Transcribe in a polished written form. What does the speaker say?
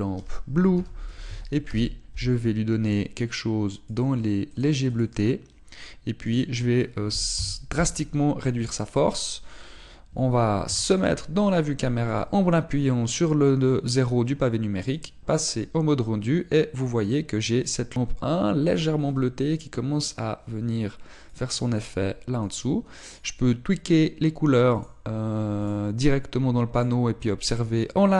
lampe blue. Et puis je vais lui donner quelque chose dans les légers bleutés. Et puis je vais drastiquement réduire sa force. On va se mettre dans la vue caméra en appuyant sur le 0 du pavé numérique, passer au mode rendu et vous voyez que j'ai cette lampe 1 légèrement bleutée qui commence à venir faire son effet là en dessous. Je peux tweaker les couleurs directement dans le panneau et puis observer en live